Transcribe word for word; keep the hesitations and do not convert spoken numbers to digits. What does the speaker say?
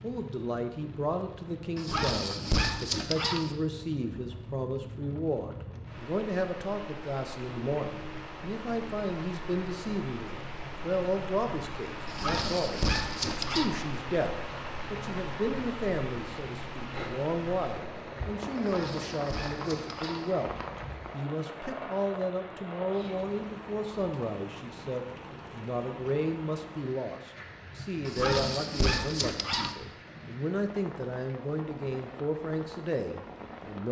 Full of delight he brought it to the king's daughter, expecting to receive his promised reward. I'm going to have a talk with Darcy in the morning, and if I find he's been deceiving me, well, I'll drop his case, that's all. It's true she's dead, but she has been in the family, so to speak, a long while, and she knows the shop and the goods pretty well. We must pick all that up tomorrow morning before sunrise, she said. Not a grain must be lost. See, there are lucky and unlucky people, and when I think that I am going to gain four francs a day, and no